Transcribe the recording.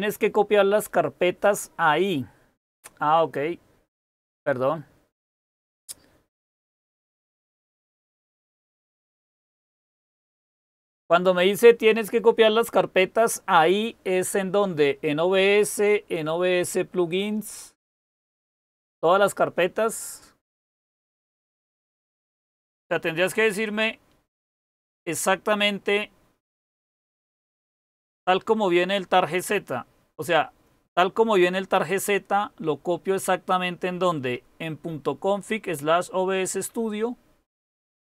Tienes que copiar las carpetas ahí. Ah, ok. Perdón. Cuando me dice tienes que copiar las carpetas, ahí es en donde, en OBS plugins, todas las carpetas. O sea, tendrías que decirme exactamente tal como viene el targz. O sea, tal como viene el targz, lo copio exactamente en donde, en .config/OBS Studio.